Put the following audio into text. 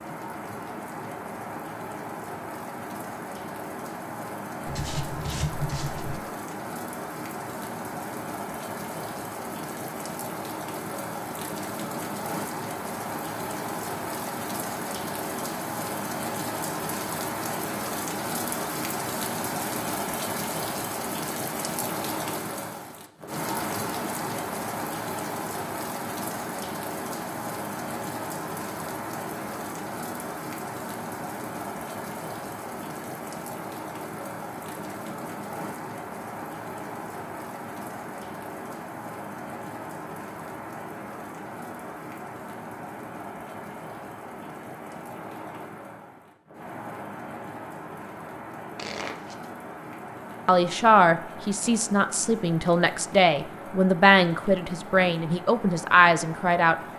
Ali Shar, he ceased not sleeping till next day, when the bang quitted his brain, and he opened his eyes and cried out,